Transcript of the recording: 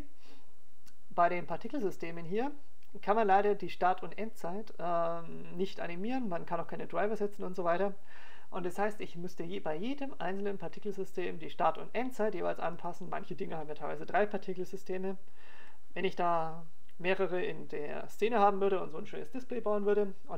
Bei den Partikelsystemen hier kann man leider die Start- und Endzeit nicht animieren, man kann auch keine Driver setzen und so weiter. Und das heißt, ich müsste bei jedem einzelnen Partikelsystem die Start- und Endzeit jeweils anpassen. Manche Dinge haben ja teilweise 3 Partikelsysteme. Wenn ich da mehrere in der Szene haben würde und so ein schönes Display bauen würde und